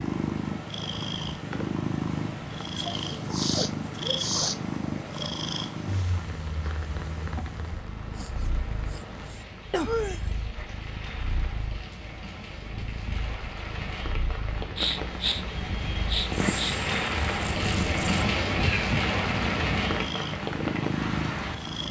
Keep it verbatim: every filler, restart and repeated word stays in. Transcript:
(no speech)